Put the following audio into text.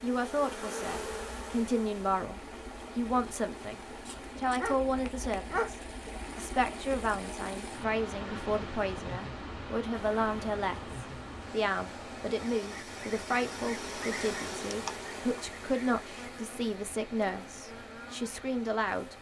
You are thoughtful, sir, continued Laurel. You want something. Shall I call one of the servants? The spectre of Valentine, rising before the poisoner, would have alarmed her less. The arm, but it moved with a frightful rigidity which could not deceive a sick nurse. She screamed aloud,